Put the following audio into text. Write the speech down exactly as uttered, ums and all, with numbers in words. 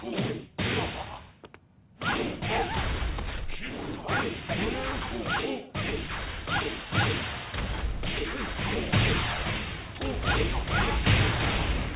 (no speech)